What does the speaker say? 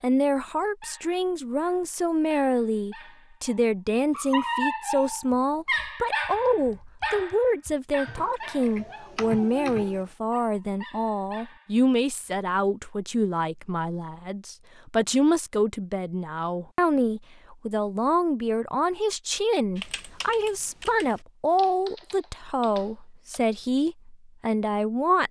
and their harp strings rung so merrily, to their dancing feet so small. But oh, the words of their talking were merrier far than all. You may set out what you like, my lads, but you must go to bed now. Brownie, with a long beard on his chin, I have spun up all the tow, said he, and I want